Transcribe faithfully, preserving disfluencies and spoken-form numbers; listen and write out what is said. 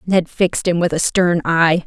Ned fixed him with a stern eye.